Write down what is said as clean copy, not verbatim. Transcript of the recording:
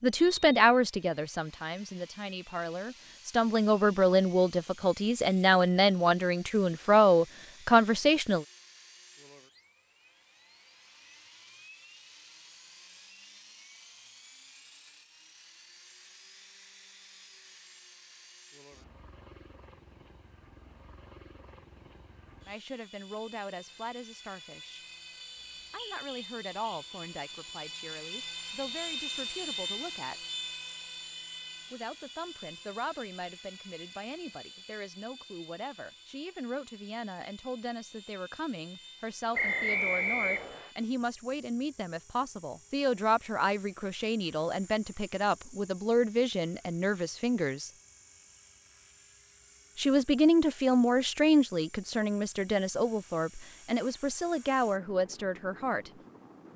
The two spend hours together sometimes in the tiny parlor, stumbling over Berlin wool difficulties and now and then wandering to and fro, conversationally. I should have been rolled out as flat as a starfish. I'm not really hurt at all, Thorndyke replied cheerily, though very disreputable to look at. Without the thumbprint, the robbery might have been committed by anybody. There is no clue whatever. She even wrote to Vienna and told Dennis that they were coming, herself and Theodore North, and he must wait and meet them if possible. Theo dropped her ivory crochet needle and bent to pick it up, with a blurred vision and nervous fingers. She was beginning to feel more strangely concerning Mr. Dennis Oglethorpe, and it was Priscilla Gower who had stirred her heart.